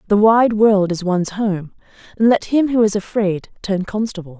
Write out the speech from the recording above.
The wide world is one's home, and let him who is afraid turn constable.